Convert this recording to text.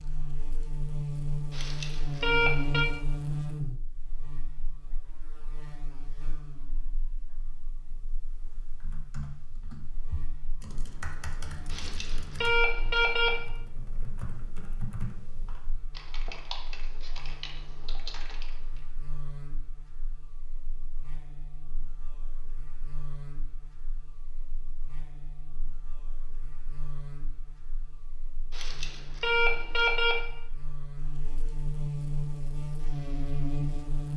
(no speech)